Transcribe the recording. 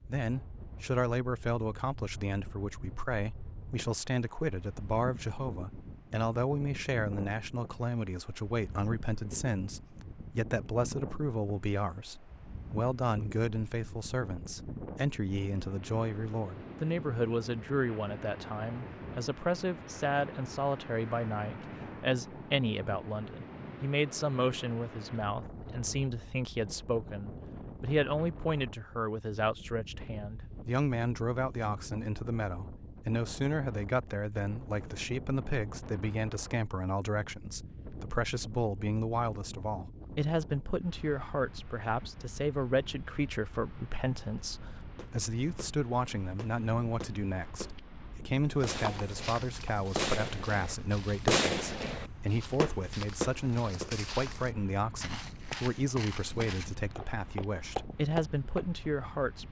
Then, should our labor fail to accomplish the end for which we pray, we shall stand acquitted at the bar of Jehovah, and although we may share in the national calamities which await unrepented sins, yet that blessed approval will be ours. Well done, good and faithful servants. Enter ye into the joy of your Lord. The neighborhood was a dreary one at that time, as oppressive, sad, and solitary by night as any about London. He made some motion with his mouth, and seemed to think he had spoken, but he had only pointed to her with his outstretched hand. The young man drove out the oxen into the meadow, and no sooner had they got there than, like the sheep and the pigs, they began to scamper in all directions, the precious bull being the wildest of all. It has been put into your hearts, perhaps, to save a wretched creature for repentance. As the youth stood watching them, not knowing what to do next, it came into his head that his father's cow was put out to grass at no great distance, and he forthwith made such a noise that he quite frightened the oxen, who were easily persuaded to take the path he wished. It has been put into your hearts,